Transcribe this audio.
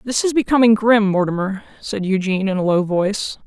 "This is becoming grim, Mortimer," said Eugene in a low voice.